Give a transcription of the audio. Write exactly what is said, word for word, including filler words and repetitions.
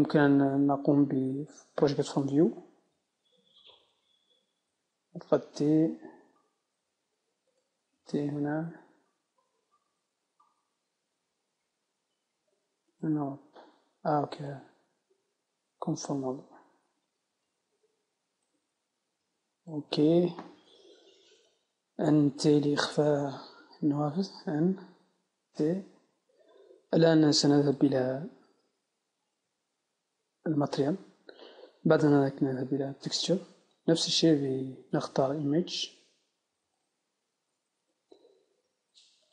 يمكن أن نقوم ببروجكت فروم فيو نلقى تي تي هنا نوت اه اوكي كونفورمابل اوكي ان تي لإخفاء النوافذ ان تي. الآن سنذهب إلى الماتريال، بعد ذلك نذهب إلى تكستشر، نفس الشيء نختار image